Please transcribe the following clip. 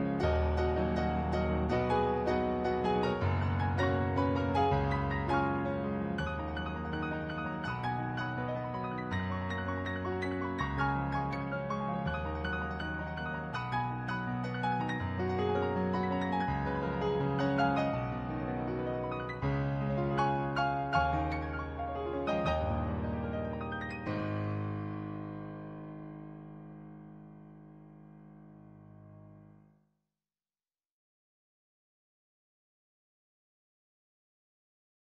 (no speech)